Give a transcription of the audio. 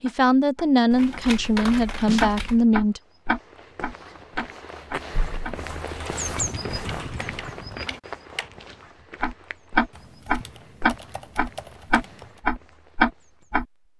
He found that the nun and the countryman had come back in the meantime.